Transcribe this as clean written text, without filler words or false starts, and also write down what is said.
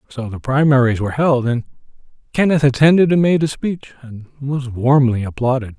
So the primaries were held, and Kenneth attended and made a speech, and was warmly applauded.